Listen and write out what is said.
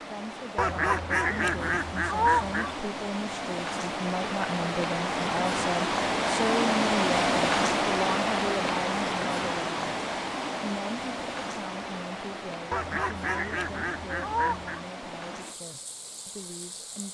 Friends who don't know how to engage can set so much people in the streets that you might not remember them, and also, surely you know the long heavy abiding and all the way. Men who took the time to improve ways and to value their spirit and their powers exist, believes, and